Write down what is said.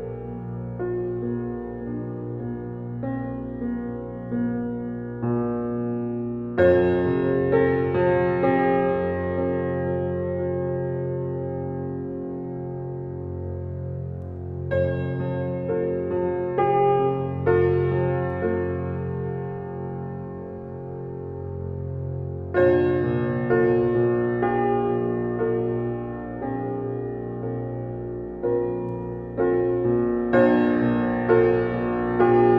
(no speech)